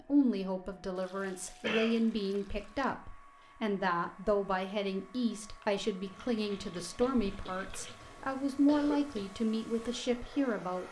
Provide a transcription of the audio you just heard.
only hope of deliverance lay in being picked up, and that, though by heading east I should be clinging to the stormy parts, I was more likely to meet with a ship hereabouts